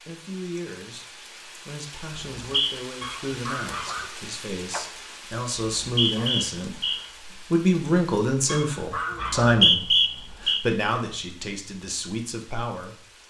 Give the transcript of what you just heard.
In a few years, when his passions worked their way through the mask, his face, now so smooth and innocent, would be wrinkled and sinful. Simon. But now that she'd tasted the sweets of power,